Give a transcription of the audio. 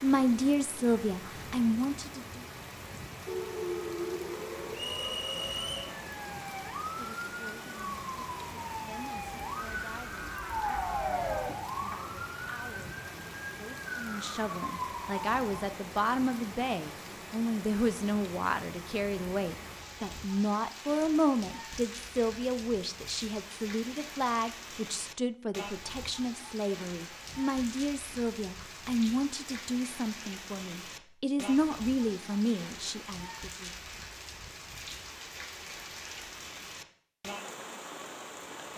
My dear Sylvia, I want you to do... shoveling, like I was at the bottom of the bay, only there was no water to carry the weight. But not for a moment did Sylvia wish that she had saluted a flag which stood for the protection of slavery. My dear Sylvia, I want you to do something for me. It is not really for me, she added quickly.